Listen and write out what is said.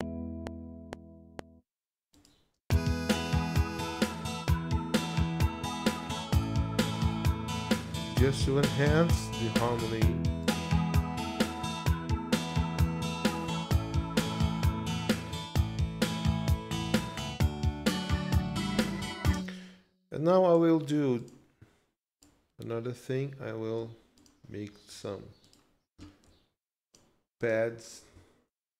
Just to enhance the harmony. And now I will do another thing. I will make some pads